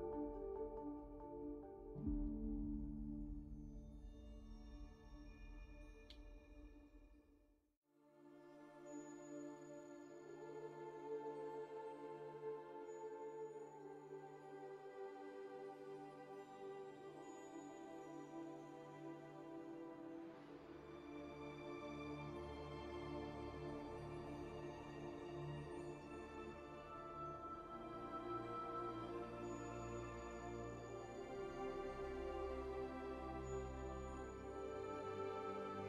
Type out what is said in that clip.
(no speech)